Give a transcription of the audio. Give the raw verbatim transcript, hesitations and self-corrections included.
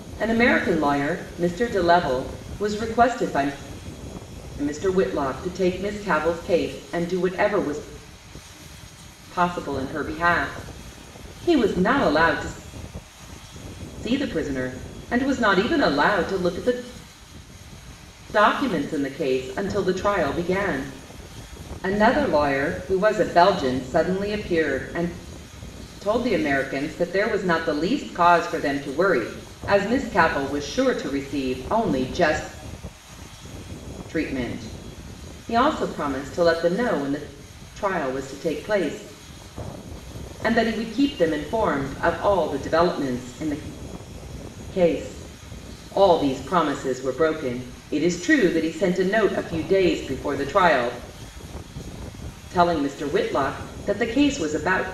An American lawyer, Mister DeLevel, was requested by Mister Whitlock to take Miss Cavell's case and do whatever was possible in her behalf. He was not allowed to see the prisoner, and was not even allowed to look at the documents in the case until the trial began. Another lawyer, who was a Belgian, suddenly appeared and told the Americans that there was not the least cause for them to worry, as Miss Cavell was sure to receive only just treatment. He also promised to let them know when the trial was to take place, and that he would keep them informed of all the developments in the case. All these promises were broken. It is true that he sent a note a few days before the trial, telling Mister Whitlock that the case was about